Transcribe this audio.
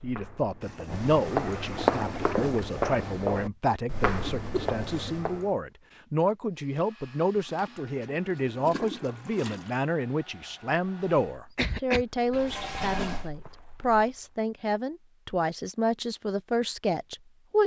Edith thought that the "No" which he snapped at her was a trifle more emphatic than the circumstances seemed to warrant, nor could she help but notice after he had entered his office the vehement manner in which he slammed the door. "Terry Taylor's cabin plate. Price, thank heaven, twice as much as for the first sketch.